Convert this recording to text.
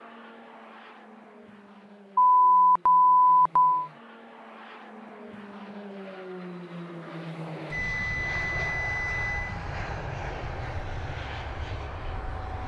(no speech)